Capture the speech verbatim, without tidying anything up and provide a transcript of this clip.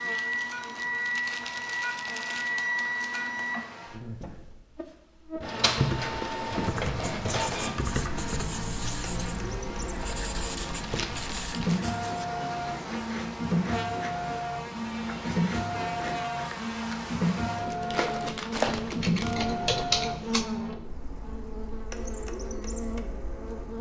(no speech)